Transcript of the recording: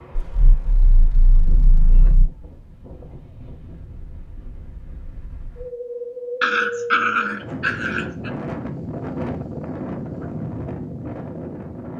(no speech)